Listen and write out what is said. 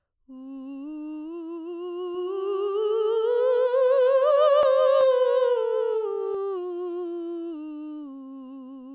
(no speech)